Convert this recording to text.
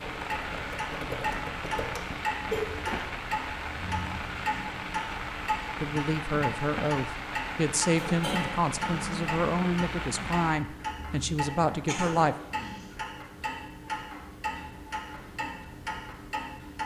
Could relieve her of her oath. He had saved him from the consequences of her own iniquitous crime, and she was about to give her life